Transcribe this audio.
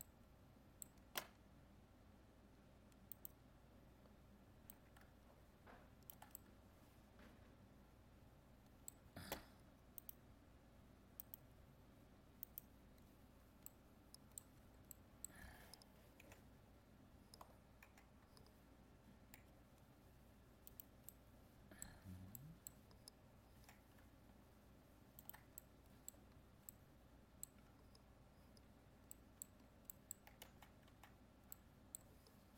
(no speech)